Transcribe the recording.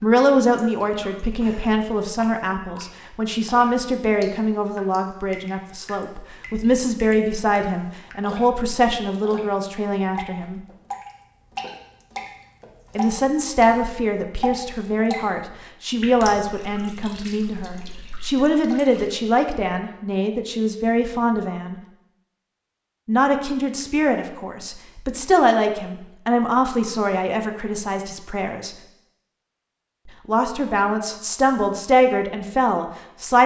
Marilla was out in the orchard picking a panful of summer apples when she saw Mr. Barry coming over the log bridge and up the slope, with Mrs. Barry beside him and a whole procession of little girls trailing after him. In the sudden stab of fear that pierced her very heart, she realized what Anne had come to mean to her. She would have admitted that she liked Anne, nay, that she was very fond of Anne. Not a kindred spirit, of course, but still I like him, and I'm awfully sorry I ever criticized his prayers. Lost her balance, stumbled, staggered, and fell, sliding